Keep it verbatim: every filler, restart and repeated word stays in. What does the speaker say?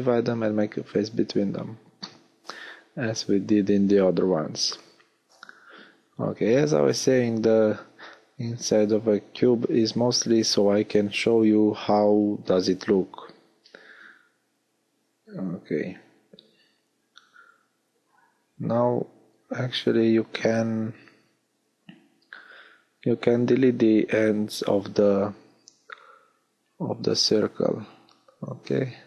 divide them and make a face between them, as we did in the other ones. Okay, as I was saying, the inside of a cube is mostly so I can show you how does it look. Okay, now actually you can you can delete the ends of the of the circle. Okay,